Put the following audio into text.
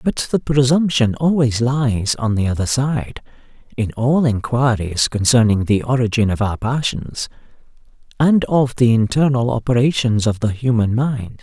But the presumption always lies on the other side, in all inquiries concerning the origin of our passions, and of the internal operations of the human mind.